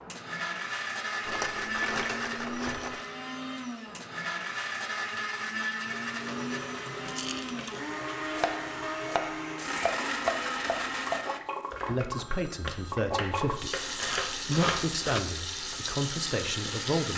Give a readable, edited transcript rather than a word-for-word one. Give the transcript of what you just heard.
and left his patent in 1350, notwithstanding the contestation of Voldemort.